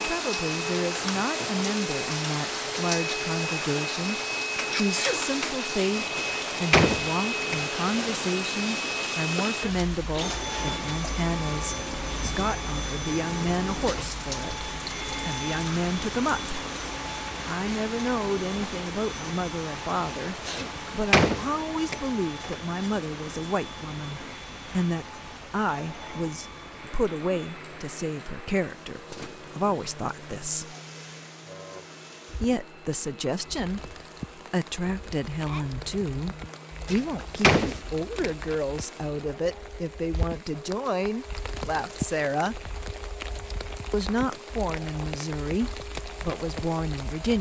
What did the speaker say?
Probably there is not a member in that large congregation whose simple faith and whose walk and conversation are more commendable than Aunt Hannah's. Scott offered the young man a horse for it, and the young man took him up. I never knowed anything about my mother or father, but I've always believed that my mother was a white woman, and that I was put away to save her character. I've always thought this." Yet the suggestion attracted Helen, too. "We won't keep the older girls out of it if they want to join," laughed Sarah. "I was not born in Missouri, but was born in Virginia.